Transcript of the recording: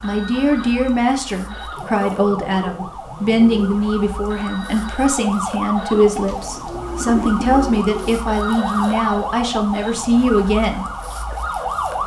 "My dear, dear master," cried old Adam, bending the knee before him and pressing his hand to his lips. "Something tells me that if I leave you now, I shall never see you again."